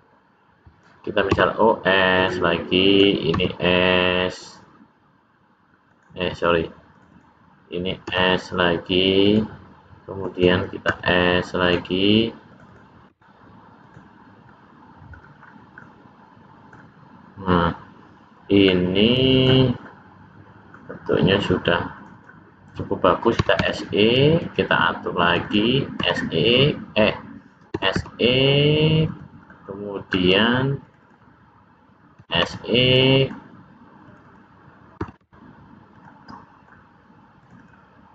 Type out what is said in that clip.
Kita misal S lagi, ini S, ini S lagi, kemudian kita S lagi, nah ini bentuknya sudah cukup bagus. Kita SE, kita atur lagi SE, kemudian SE,